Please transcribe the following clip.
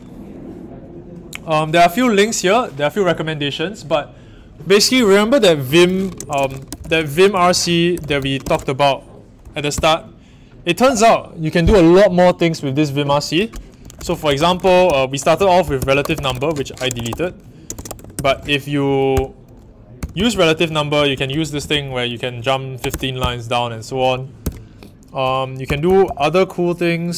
There are a few links here, there are a few recommendations, but basically remember that Vim RC that we talked about at the start. It turns out you can do a lot more things with this Vim RC. So for example, we started off with relative number, which I deleted. But if you use relative number, you can use this thing where you can jump 15 lines down and so on. You can do other cool things.